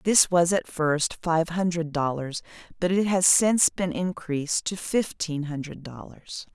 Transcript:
This was at first $500, but it has since been increased to $1,500.